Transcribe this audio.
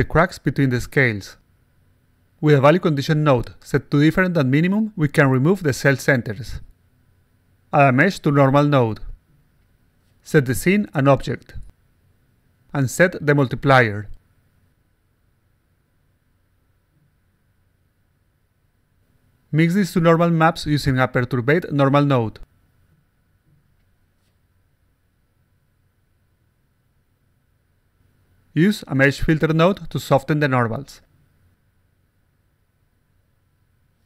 the cracks between the scales. With a value condition node set to different than minimum, we can remove the cell centers. Add a mesh to normal node. Set the scene and object. And set the multiplier. Mix these two normal maps using a perturbate normal node. Use a mesh filter node to soften the normals.